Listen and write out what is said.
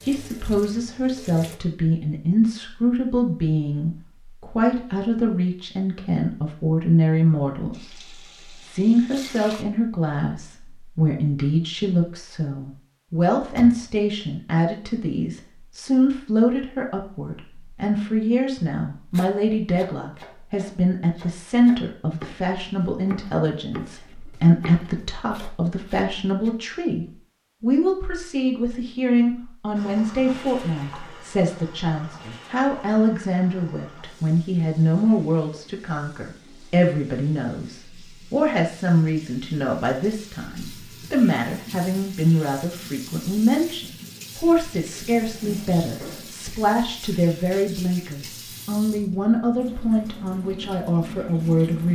She supposes herself to be an inscrutable being, quite out of the reach and ken of ordinary mortals, seeing herself in her glass, where indeed she looks so. Wealth and station, added to these, soon floated her upward, and for years now my Lady Dedlock has been at the center of the fashionable intelligence and at the top of the fashionable tree. We will proceed with the hearing on Wednesday fortnight, says the Chancellor. How Alexander wept when he had no more worlds to conquer, everybody knows, or has some reason to know by this time, the matter having been rather frequently mentioned. Horses scarcely better, splashed to their very blinkers. Only one other point on which I offer a word of